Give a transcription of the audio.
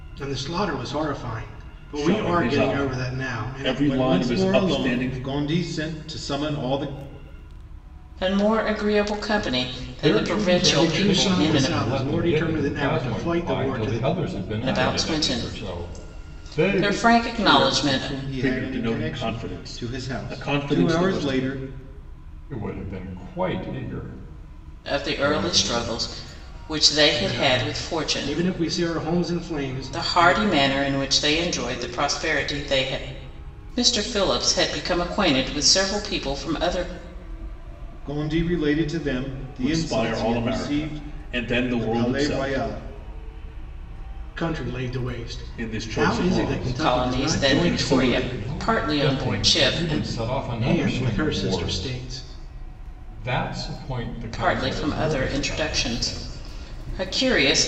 And the slaughter was horrifying. But we are getting over that now. And every line of his upstanding. Gondi sent to summon all the... And more agreeable company than the provincial people in and about. More determined than ever to fight the war to the others and about Swinton. Their frank acknowledgement denoted confidence to his house. 2 hours later, it would have been quite eager. Of the early struggles which they had had with fortune, even if we see our homes in flames, the hearty manner in which they enjoyed the prosperity they had. Mr. Phillips had become acquainted with several people from other. Gondi related to them the inspire all America, and then the world itself. Country laid to waste. In this colonies, then Victoria, partly on board ship, and with her sister states. That's the point. Partly from other introductions. A curious